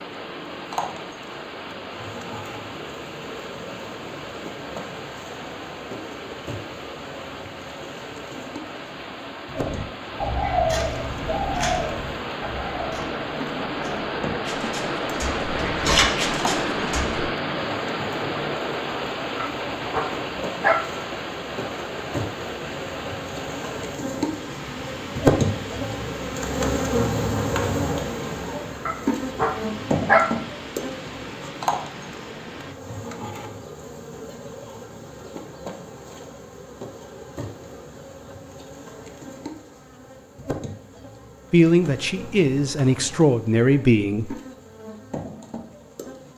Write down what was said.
Feeling that she is an extraordinary being.